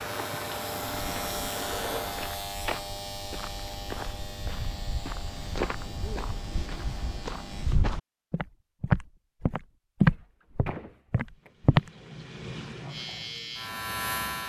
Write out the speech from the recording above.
(no speech)